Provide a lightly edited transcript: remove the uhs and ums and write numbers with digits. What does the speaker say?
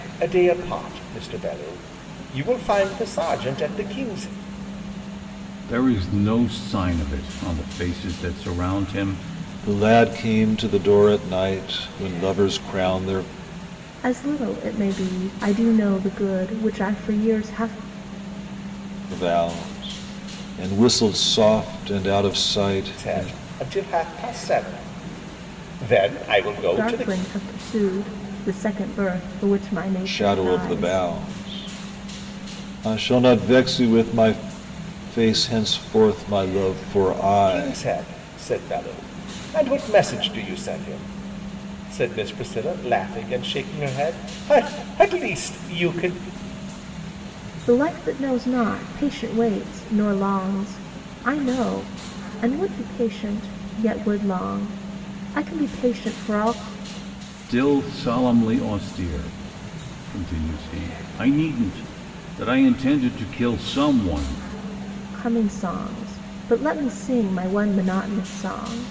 A day apart, Mr. Bellew. You will find the sergeant at the King's Head. There is no sign of it on the faces that surround him. The lad came to the door at night when lovers crown their... As little, it may be, I do know the good which I for years have... vows, and whistled soft and out of sight. Until 7:30. Then I will go to the... Darkling have pursued the second birth for which my nature shadow dies. Of the boughs. I shall not vex you with my face henceforth, my love, for I... King's Head, said Bellew. And what message do you send him? Said Miss Priscilla, laughing and shaking her head. At least you can... The life that knows not, patient waits, nor longs. I know, and would be patient, yet would long. I can be patient for all... Still solemnly austere, continues he. I needn't, that I intended to kill someone. Coming songs, but let me sing my one monotonous song.